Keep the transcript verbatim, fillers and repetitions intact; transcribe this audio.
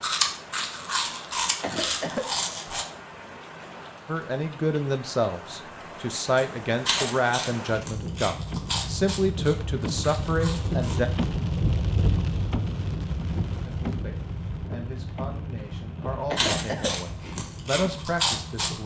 Never any good in themselves to cite against the wrath and judgment of God, simply took to the suffering and death. And his condemnation are also taken away. Let us practice this